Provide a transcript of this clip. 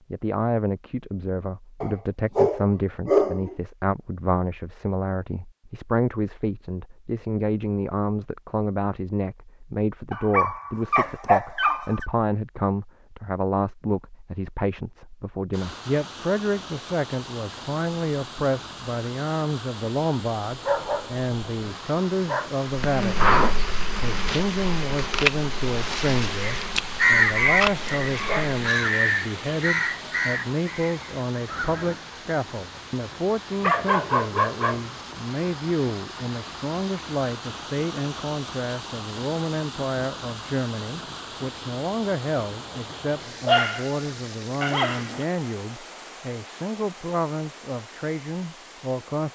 Yet the eye of an acute observer would have detected some difference beneath this outward varnish of similarity. He sprang to his feet, and disengaging the arms that clung about his neck, made for the door. It was 6 o'clock, and Pine had come to have a last look at his patients before dinner. Yet Frederick II was finally oppressed by the arms of the Lombards and the thunders of the Vatican. His kingdom was given to a stranger, and the last of his family was beheaded at Naples on a public scaffold. In the 14th century that we may view in the strongest light the state and contrast of the Roman Empire of Germany, which no longer held, except on the borders of the Rhine and Danube, a single province of Trajan or Constantine.